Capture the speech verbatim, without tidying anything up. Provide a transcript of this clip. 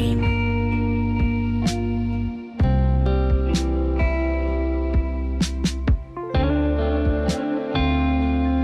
(no speech)